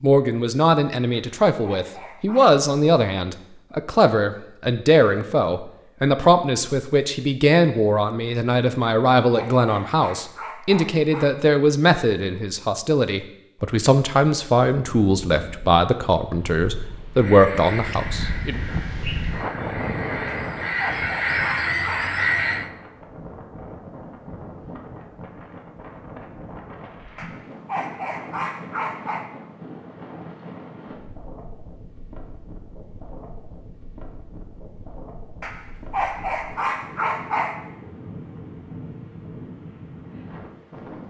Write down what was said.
Morgan was not an enemy to trifle with. He was, on the other hand, a clever and daring foe, and the promptness with which he began war on me the night of my arrival at Glenarm House indicated that there was method in his hostility. But we sometimes find tools left by the carpenters that worked on the house.